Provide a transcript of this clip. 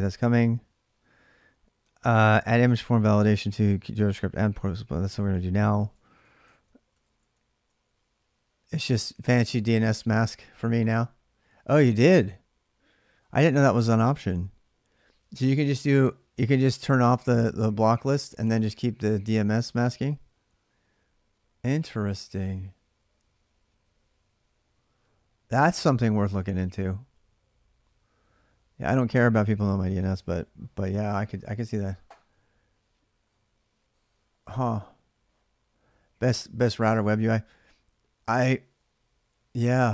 That's coming. Add image form validation to JavaScript and Portal. That's what we're going to do now. It's just fancy DNS mask for me now. Oh, you did? I didn't know that was an option. So you can just do, you can just turn off the block list and then just keep the DNS masking. Interesting. That's something worth looking into. Yeah, I don't care about people knowing my DNS, but yeah, I could see that. Huh. Best router web UI. Yeah.